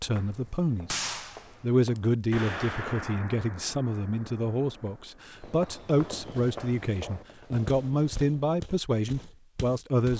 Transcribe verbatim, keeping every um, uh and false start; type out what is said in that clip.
turn of the ponies. There was a good deal of difficulty in getting some of them into the horse box, but Oates rose to the occasion and got most in by persuasion, whilst others